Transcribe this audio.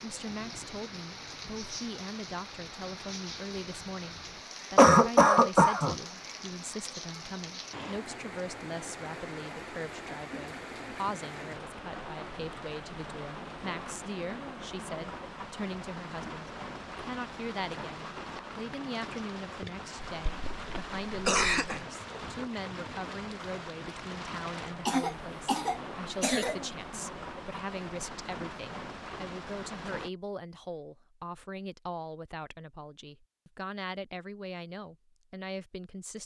Mr. Max told me, both he and the doctor telephoned me early this morning. That despite all they said to you insisted on coming. Noakes traversed less rapidly the curved driveway, pausing where it was cut by a paved way to the door. Max, dear, she said, turning to her husband. Cannot hear that again. Late in the afternoon of the next day, behind a livery house, 2 men were covering the roadway between town and the Helen place. I shall take the chance, but having risked everything, I will go to her able and whole, offering it all without an apology. I've gone at it every way I know, and I have been consistent